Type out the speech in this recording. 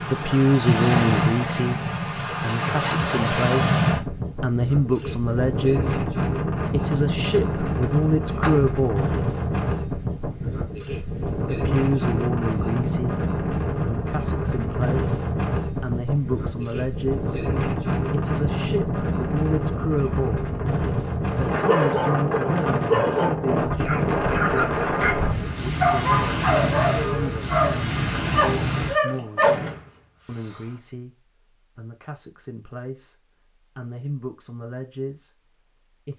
The pews are warm and greasy, and the cassocks in place, and the hymn books on the ledges. It is a ship with all its crew aboard. The pews are warm and greasy, and the cassocks in place, and the hymn books on the ledges. It is a ship with all its crew aboard. Their tongues join together in Serbian chant, which develops once more. Warm and greasy, and the cassocks in place, and the hymn books on the ledges. It